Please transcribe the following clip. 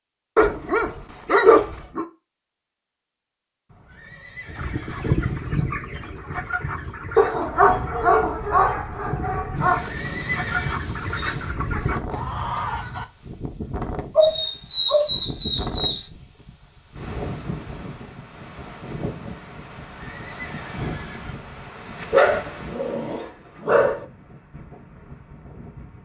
(no speech)